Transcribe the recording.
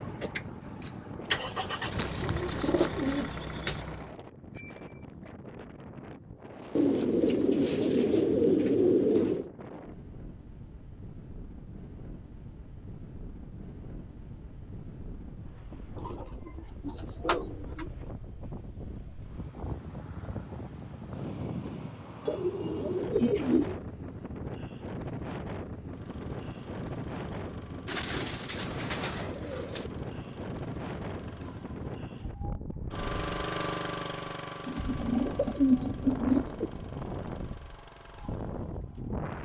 (no speech)